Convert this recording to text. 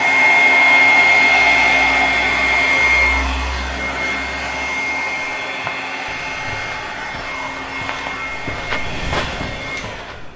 (no speech)